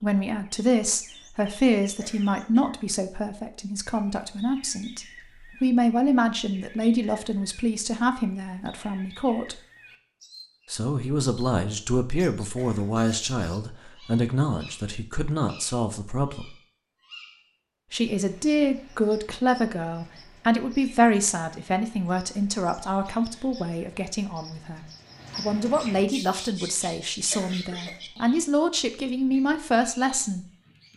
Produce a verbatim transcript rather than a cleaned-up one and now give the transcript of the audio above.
When we add to this her fears that he might not be so perfect in his conduct when absent, we may well imagine that Lady Lufton was pleased to have him there at Framley Court. So he was obliged to appear before the wise child and acknowledge that he could not solve the problem. She is a dear, good, clever girl, and it would be very sad if anything were to interrupt our comfortable way of getting on with her. I wonder what Lady Lufton would say if she saw me there, and his lordship giving me my first lesson.